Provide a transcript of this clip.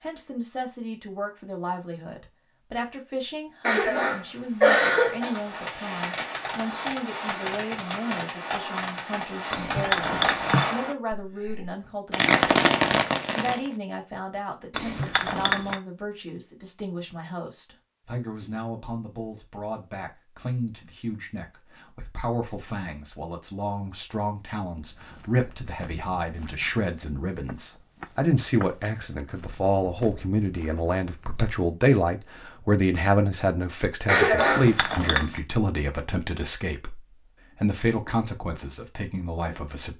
hence the necessity to work for their livelihood. But after fishing, hunting, and chewing wood for any length of time, one soon gets into the ways and manners of fishermen, hunters, and sailors, never rather rude and uncultivated. And that evening I found out that temperance was not among the virtues that distinguished my host. Tiger was now upon the bull's broad back, clinging to the huge neck, with powerful fangs, while its long, strong talons ripped the heavy hide into shreds and ribbons. I didn't see what accident could befall a whole community in a land of perpetual daylight, where the inhabitants had no fixed habits of sleep, and during futility of attempted escape, and the fatal consequences of taking the life of a